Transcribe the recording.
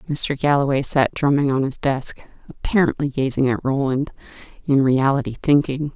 Mr. Galloway sat drumming on his desk, apparently gazing at Roland, in reality thinking.